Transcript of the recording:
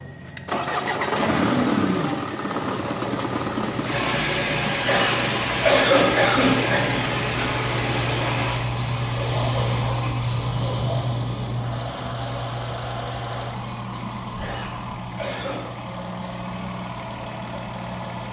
(no speech)